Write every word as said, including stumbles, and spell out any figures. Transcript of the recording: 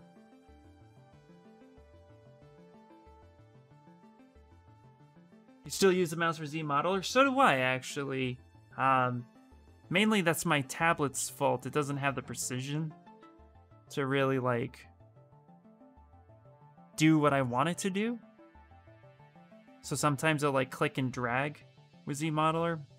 You still use the mouse for Z Modeler? So do I, actually. Um, mainly that's my tablet's fault. It doesn't have the precision to really, like, do what I want it to do. So sometimes I'll, like, click and drag with Z Modeler.